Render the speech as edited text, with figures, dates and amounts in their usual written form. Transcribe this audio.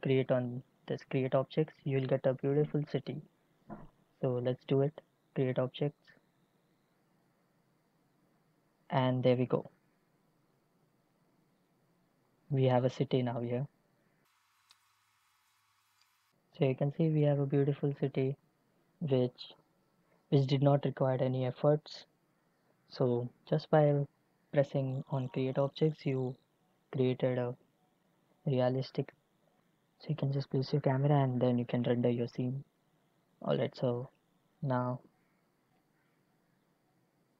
create on this create objects, you will get a beautiful city. So let's do it. Create objects, and there we go. We have a city now here. So you can see we have a beautiful city which did not require any efforts. So just by pressing on create objects, you created a realistic. So you can just place your camera and then you can render your scene. Alright, so now